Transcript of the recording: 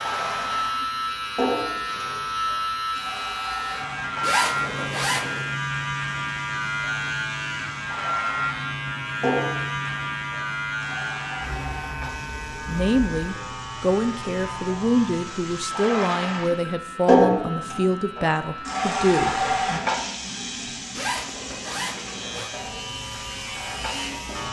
Namely, go and care for the wounded who were still lying where they had fallen on the field of battle. Do.